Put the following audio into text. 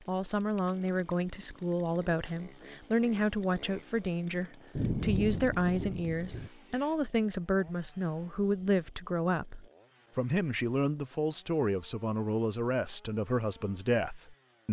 All summer long they were going to school all about him, learning how to watch out for danger, to use their eyes and ears, and all the things a bird must know who would live to grow up. From him she learned the full story of Savonarola's arrest and of her husband's death.